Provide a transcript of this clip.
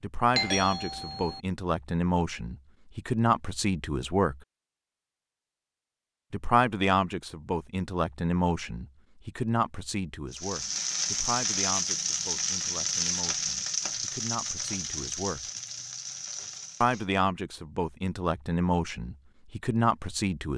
Deprived of the objects of both intellect and emotion, he could not proceed to his work. Deprived of the objects of both intellect and emotion, he could not proceed to his work. Deprived of the objects of both intellect and emotion, he could not proceed to his work. Deprived of the objects of both intellect and emotion, he could not proceed to his work.